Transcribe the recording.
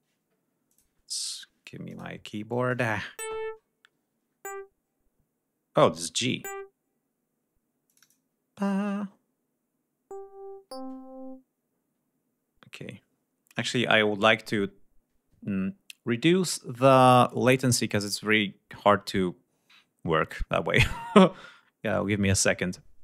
Let's give me my keyboard. Oh, this is G. Okay. Actually, I would like to reduce the latency because it's very hard to work that way. Yeah, give me a second.